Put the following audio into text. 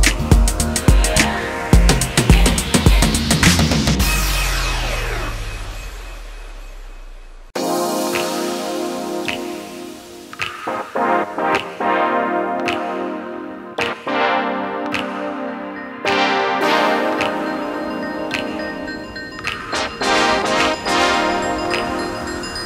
(no speech)